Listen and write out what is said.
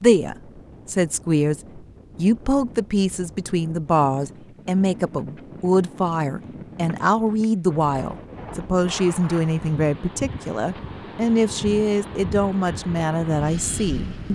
"There," said Squeers. "You poke the pieces between the bars and make up a wood fire, and I'll read the while. Suppose she isn't doing anything very particular, and if she is, it don't much matter that I see."